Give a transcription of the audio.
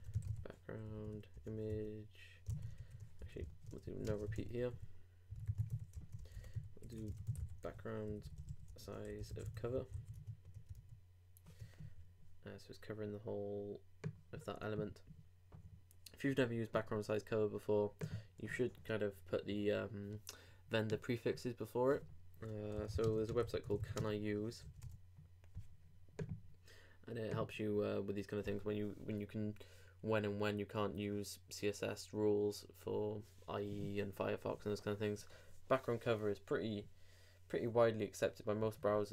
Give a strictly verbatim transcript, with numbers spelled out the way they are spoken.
background image. Actually, we'll do no repeat here. We'll do background size of cover. Uh, so it's covering the whole of that element. If you've never used background size cover before, you should kind of put the um, vendor prefixes before it. Uh, so there's a website called Can I Use, and it helps you uh, with these kind of things when you when you can when and when you can't use C S S rules for I E and Firefox and those kind of things. Background cover is pretty pretty widely accepted by most browsers.